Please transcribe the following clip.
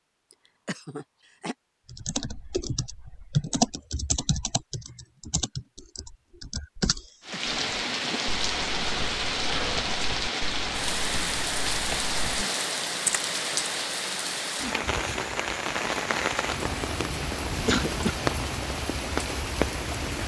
(no speech)